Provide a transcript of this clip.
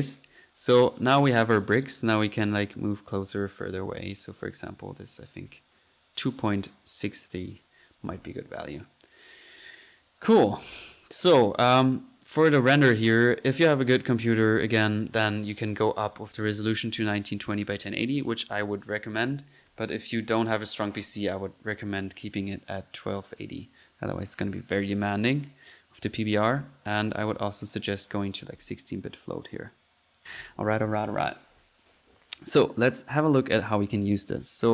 So now we have our bricks. Now we can like move closer, further away. So for example, this, I think 2.63 might be a good value. Cool. So for the render here, if you have a good computer, again, then you can go up with the resolution to 1920 by 1080, which I would recommend. But if you don't have a strong PC, I would recommend keeping it at 1280. Otherwise, it's going to be very demanding of the PBR. And I would also suggest going to like 16-bit float here. All right. So let's have a look at how we can use this. So